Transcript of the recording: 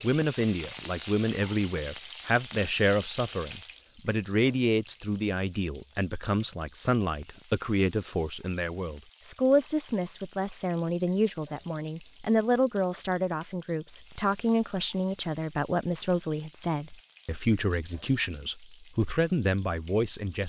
Women of India, like women everywhere, have their share of suffering, but it radiates through the ideal and becomes like sunlight, a creative force in their world. School was dismissed with less ceremony than usual that morning, and the little girls started off in groups, talking and questioning each other about what Miss Rosalie had said. Their future executioners, who threatened them by voice and gesture,